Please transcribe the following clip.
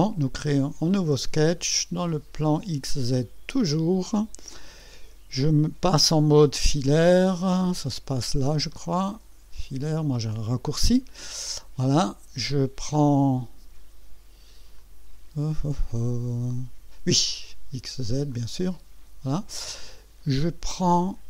Nous créons un nouveau sketch dans le plan XZ toujours. Je me passe en mode filaire, ça se passe là je crois. Filaire, moi j'ai un raccourci. Voilà, je prends... Oui, XZ bien sûr. Voilà. Je prends